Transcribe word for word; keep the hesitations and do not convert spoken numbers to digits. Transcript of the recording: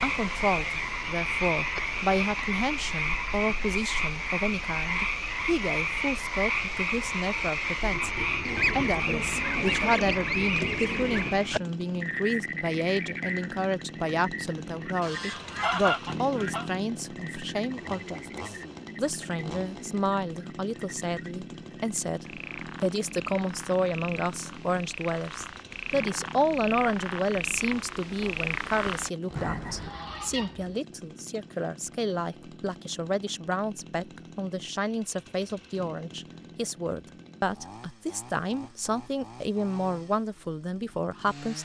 Uncontrolled, therefore, by apprehension or opposition of any kind, he gave full scope to his natural propensity, and avarice, which had ever been his ruling passion, being increased by age and encouraged by absolute authority, broke all restraints of shame or justice. The stranger smiled a little sadly and said, "That is the common story among us orange dwellers. That is all an orange dweller seems to be when carelessly looked at. Simply a little circular, scale-like, blackish or reddish-brown speck on the shining surface of the orange, his word. But at this time, something even more wonderful than before happens